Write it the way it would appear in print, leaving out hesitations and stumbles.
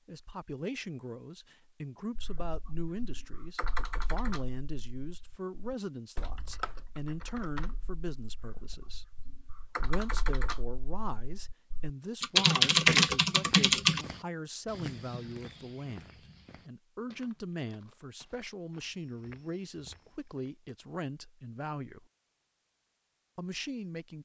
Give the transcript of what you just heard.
As population grows, in groups about new industries, farmland is used for residence lots and in turn for business purposes. Rents therefore rise, and this rise is reflected in the higher selling value of the land. An urgent demand for special machinery raises quickly its rent in value. A machine making